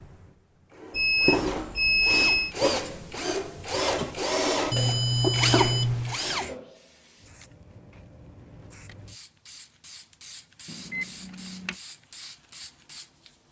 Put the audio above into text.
(no speech)